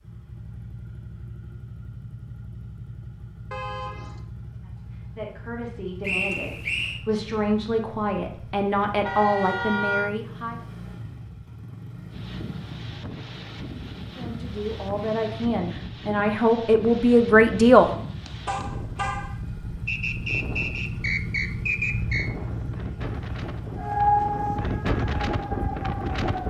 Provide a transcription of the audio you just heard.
That courtesy demanded was strangely quiet and not at all like the merry, high. I'm going to do all that I can, and I hope it will be a great deal.